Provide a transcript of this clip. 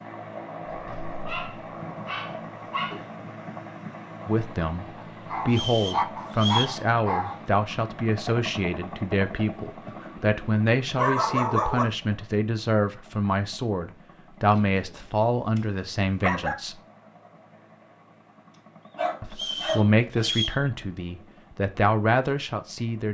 with them. Behold, from this hour thou shalt be associated to their people, that when they shall receive the punishment they deserve from my sword, thou mayest fall under the same vengeance. Will make this return to thee, that thou rather shalt see their